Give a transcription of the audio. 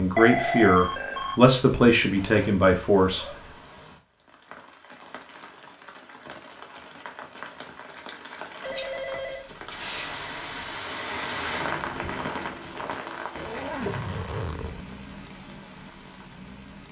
in great fear, lest the place should be taken by force.